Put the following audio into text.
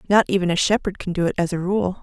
Not even a shepherd can do it as a rule.